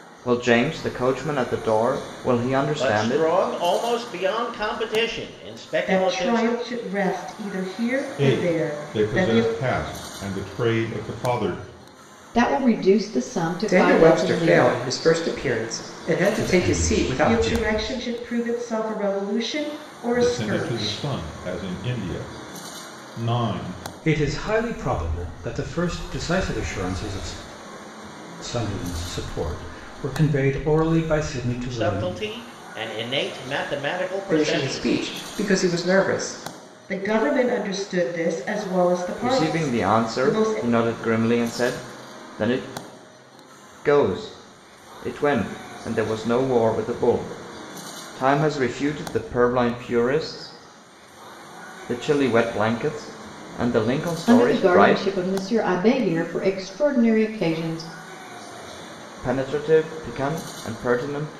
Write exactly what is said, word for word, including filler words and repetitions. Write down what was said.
Will James, the coachman at the door, will he understand but strong, it? Almost beyond competition, in speculative... That triumph should rest either here Eight, or there. They possess past and the trade of the father. That will reduce the sum to Daniel Webster failed in his first appearance and had to take his seat without Jim. The election should prove itself a revolution or a skirmish. To the sun, as in India. Nine. It is highly probable that the first decisive assurances of Sunderland's support were conveyed orally by Sidney to subtlety and innate mathematical finishing his speech because he was nervous. The government understood this as well as the party. Receiving the answer, the he nodded grimly and said, "Then it goes." It went, and there was no war with the bull. Time has refuted the purblind purists, the chilly wet blankets, and the Lincoln stories bright. Under the guardianship of Monsieur Abbé here for extraordinary occasions. Penetrative, piquant, and pertinent,